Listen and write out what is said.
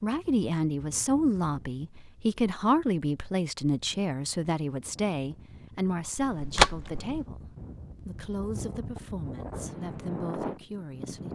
Raggedy Andy was so loppy he could hardly be placed in a chair so that he would stay, and Marcella jiggled the table. The close of the performance left them both curiously